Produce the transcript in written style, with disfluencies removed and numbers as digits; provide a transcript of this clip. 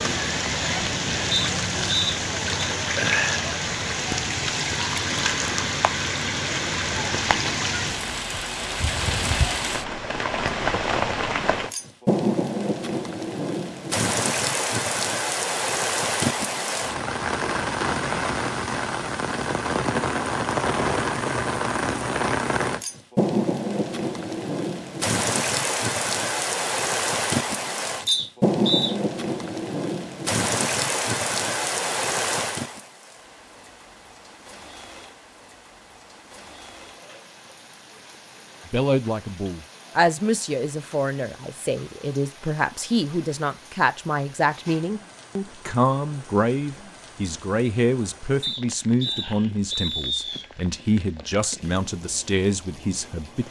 Bellowed like a bull. As Monsieur is a foreigner, I say it is perhaps he who does not catch my exact meaning. Calm, grave, his grey hair was perfectly smoothed upon his temples, and he had just mounted the stairs with his habitual